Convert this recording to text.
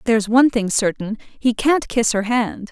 There's one thing certain, he can't kiss her hand.